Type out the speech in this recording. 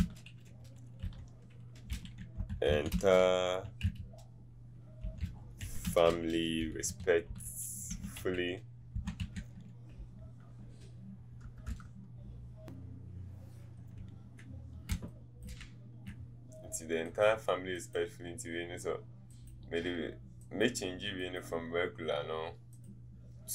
Enter family respectfully. Into the entire family respectfully into the so make change you from regular no